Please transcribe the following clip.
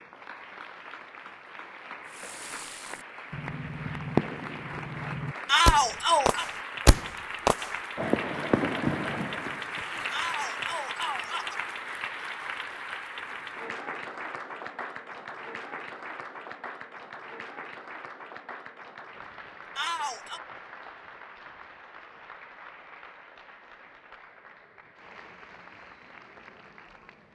(no speech)